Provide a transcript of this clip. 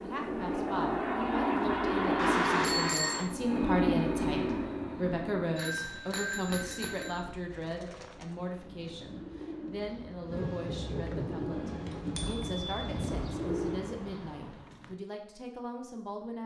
At Crafts Spot, you might have looked in at the Simpsons windows and seen the party at its height. Rebecca rose, overcome with secret laughter, dread, and mortification. Then, in a low voice, she read the couplet. It's as dark at 6 as it is at midnight. Would you like to take along some Baldwin